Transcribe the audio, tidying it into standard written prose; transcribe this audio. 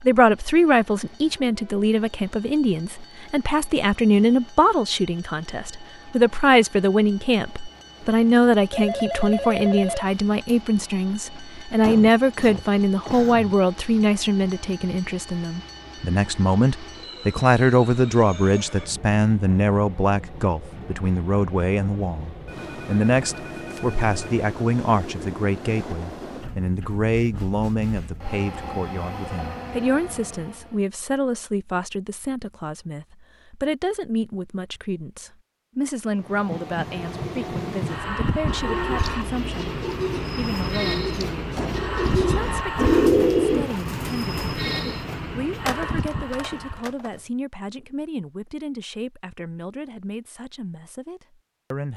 They brought up 3 rifles and each man took the lead of a camp of Indians and passed the afternoon in a bottle shooting contest, with a prize for the winning camp. But I know that I can't keep 24 Indians tied to my apron strings, and I never could find in the whole wide world 3 nicer men to take an interest in them. The next moment, they clattered over the drawbridge that spanned the narrow black gulf between the roadway and the wall, and the next were past the echoing arch of the great gateway, and in the gray gloaming of the paved courtyard within. At your insistence, we have sedulously fostered the Santa Claus myth, but it doesn't meet with much credence. Mrs. Lynde grumbled about Anne's frequent visits and declared she would catch consumption, even though well on studios. She's not spectacular, steady and tender. Will you ever forget the way she took hold of that senior pageant committee and whipped it into shape after Mildred had made such a mess of it?